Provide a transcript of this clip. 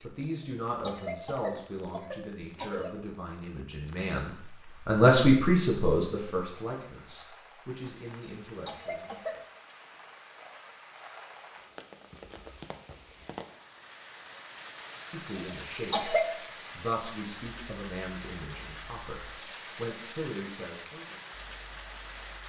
But these do not of themselves belong to the nature of the divine image in man, unless we presuppose the first likeness, which is in the intellectual. Chiefly in the shape. Thus we speak of a man's image in copper, whence Hilary says,